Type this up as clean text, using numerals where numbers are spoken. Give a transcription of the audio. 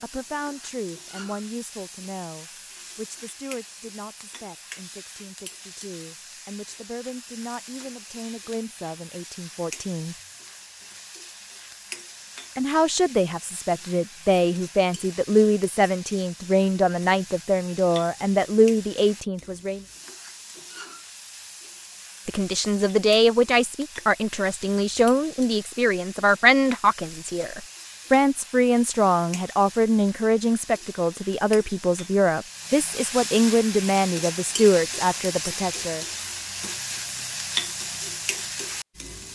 A profound truth, and one useful to know, which the Stuarts did not suspect in 1662, and which the Bourbons did not even obtain a glimpse of in 1814. And how should they have suspected it, they who fancied that Louis XVII reigned on the 9th of Thermidor, and that Louis XVIII was reigning? The conditions of the day of which I speak are interestingly shown in the experience of our friend Hawkins here. France, free and strong, had offered an encouraging spectacle to the other peoples of Europe. This is what England demanded of the Stuarts after the Protector.